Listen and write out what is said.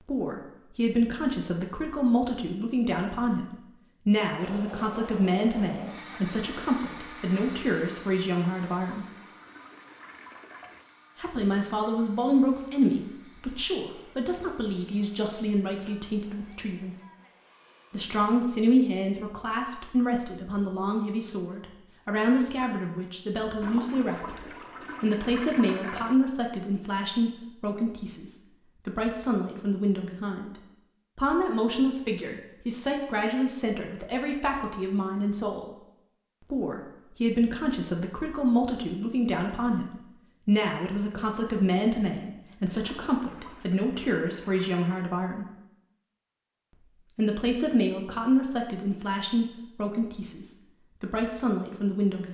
Before, he had been conscious of the critical multitude looking down upon him; now it was a conflict of man to man, and such a conflict had no terrors for his young heart of iron. Haply my father was Bolingbroke's enemy, but sure thou dost not believe he is justly and rightfully tainted with treason." The strong sinewy hands were clasped and rested upon the long heavy sword, around the scabbard of which the belt was loosely wrapped, and the plates of mail caught and reflected in flashing, broken pieces, the bright sunlight from the window behind. Upon that motionless figure his sight gradually centred with every faculty of mind and soul. Before, he had been conscious of the critical multitude looking down upon him; now it was a conflict of man to man, and such a conflict had no terrors for his young heart of iron. And the plates of mail caught and reflected in flashing, broken pieces, the bright sunlight from the window behind.